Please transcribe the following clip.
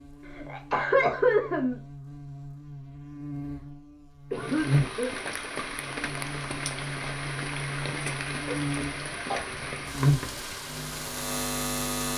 (no speech)